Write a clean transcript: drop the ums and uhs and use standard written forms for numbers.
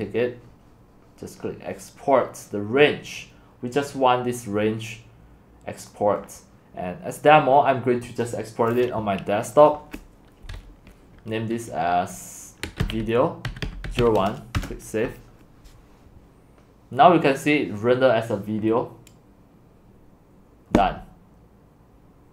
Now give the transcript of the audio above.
ticket, just click export the range. We just want this range export, and as demo I'm going to just export it on my desktop. Name this as video 01, click save. Now you can see it render as a video. Done.